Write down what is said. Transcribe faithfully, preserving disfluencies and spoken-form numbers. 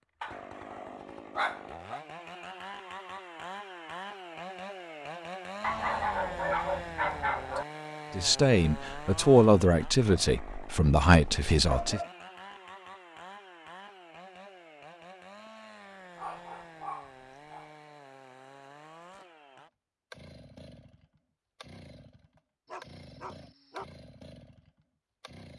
Disdain at all other activity from the height of his artistic.